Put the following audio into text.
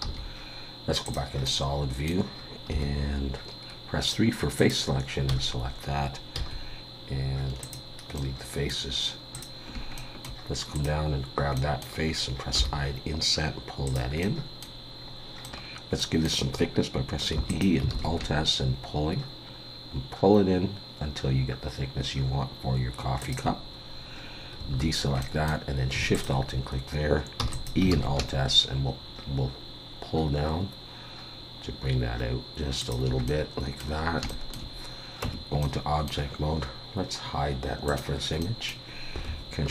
Let's go back into solid view and press 3 for face selection and select that and delete the faces. Let's come down and grab that face and press I inset and pull that in. Let's give this some thickness by pressing E and Alt-S and pulling. And pull it in until you get the thickness you want for your coffee cup. Deselect that and then Shift Alt and click there. E and Alt-S and we'll pull down to bring that out just a little bit like that. Go into object mode. Let's hide that reference image.